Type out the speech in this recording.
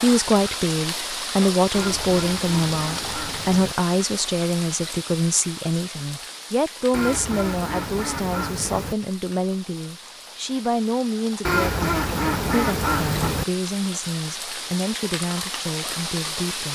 He was quite pale, and the water was pouring from her mouth, and her eyes were staring as if they couldn't see anything. Yet though Miss Milner at those times was softened into melancholy, she by no means appeared unhappy. He left the man, raising his knees, and then she began to choke and take deep breaths.